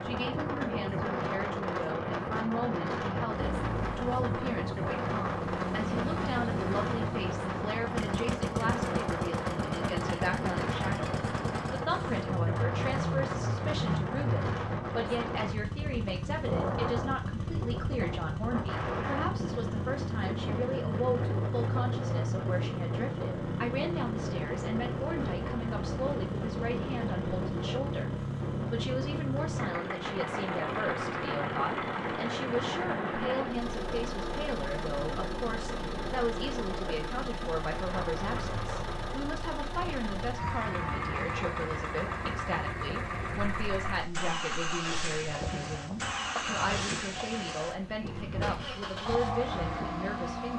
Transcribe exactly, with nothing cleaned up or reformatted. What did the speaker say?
She gave him her hand through the carriage window, and for a moment he held it, to all appearance great calm, as he looked down at the lovely face the glare of an adjacent glass plate revealed against a background of shadows. The thumbprint, however, transfers the suspicion to Reuben, but yet, as your theory makes evident, it does not completely clear John Hornby. Perhaps this was the first time she really awoke to a full consciousness of where she had drifted. I ran down the stairs and met Thorndyke coming up slowly with his right hand on Bolton's shoulder. But she was even more silent than she had seemed at first, Theo thought, and she was sure her pale, handsome face was paler, though, of course, that was easily to be accounted for by her lover's absence. "We must have a fire in the best parlor, my dear," chirped Elizabeth, ecstatically, when Theo's hat and jacket were duly carried out of her room. Her ivory crochet needle, and bent to pick it up, with a blurred vision and nervous fingers.